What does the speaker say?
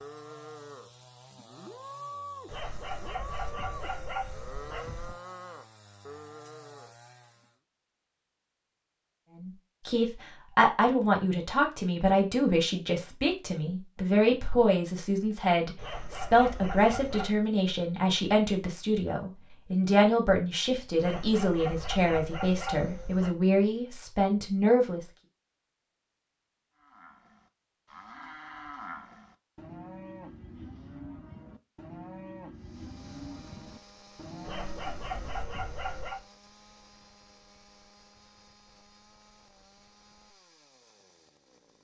Keith, I don't want you to talk to me, but I do wish you'd just speak to me." The very poise of Susan's head spelt aggressive determination as she entered the studio, and Daniel Burton shifted uneasily in his chair as he faced her. It was a weary, spent, nerveless Keith.